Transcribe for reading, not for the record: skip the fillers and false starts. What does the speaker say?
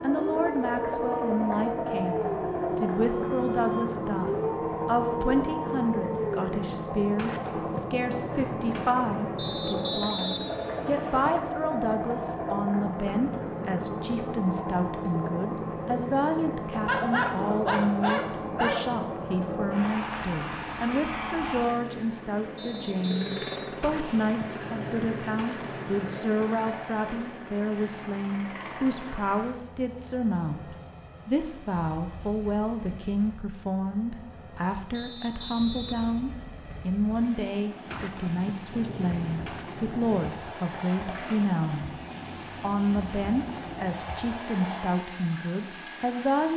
And the Lord Maxwell in like case did with Earl Douglas die, of 20,000 Scottish spears, scarce 55 did fly. Yet bides Earl Douglas on the bent, as chieftain stout and good, as valiant captain all unmoved, the shop he firmly stood. And with Sir George and stout Sir James, both knights of good account, good Sir Ralph Raby there was slain, whose prowess did surmount. This vow full well the king performed, after at Humbledown, in one day 50 knights were slain, with lords of great renown. On the bent, as chieftain stout and good, as valiant